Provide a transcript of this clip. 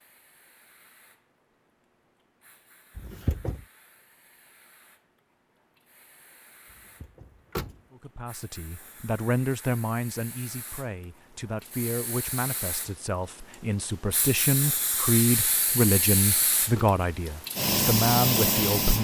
Capacity that renders their minds an easy prey to that fear which manifests itself in superstition, creed, religion, the God idea. The man with the open